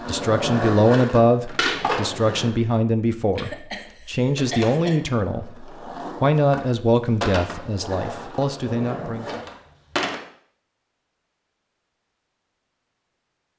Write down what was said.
Destruction below and above, destruction behind and before. Change is the only eternal. Why not as welcome death as life? What else do they not bring?